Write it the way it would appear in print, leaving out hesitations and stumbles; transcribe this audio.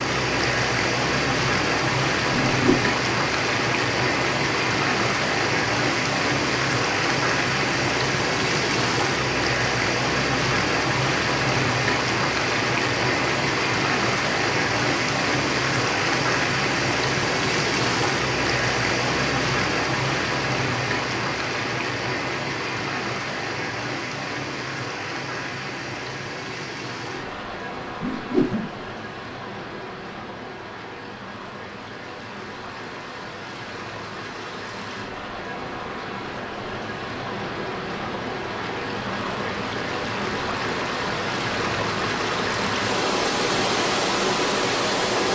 (no speech)